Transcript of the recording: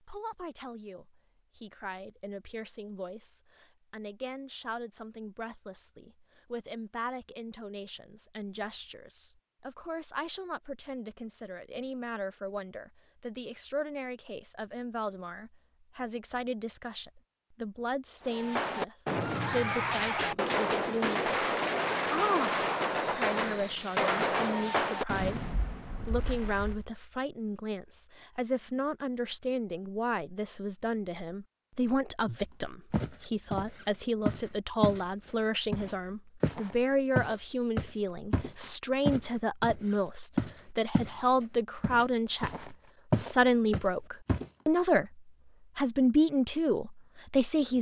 "Pull up, I tell you!" he cried in a piercing voice, and again shouted something breathlessly, with emphatic intonations and gestures. Of course I shall not pretend to consider it any matter for wonder that the extraordinary case of M. Valdemar has excited discussion. The blood-stained Smith stood beside him with a gloomy face. "Ah!" cried Vereshchágin in meek surprise, looking round with a frightened glance, as if not understanding why this was done to him. "They want a victim," he thought, as he looked at the tall lad flourishing his arm. The barrier of human feeling, strained to the utmost, that had held the crowd in check, suddenly broke. "Another has been beaten too. They say he's